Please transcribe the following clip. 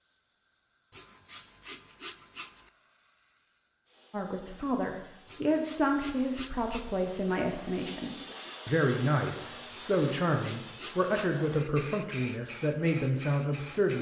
Margaret's father. You have sunk to his proper place in my estimation. Very nice, so charming, were uttered with a perfunctoriness that made them sound absurdly